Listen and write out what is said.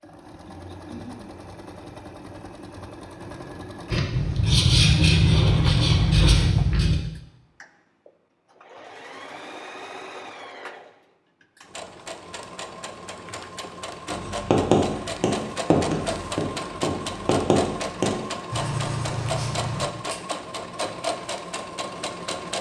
(no speech)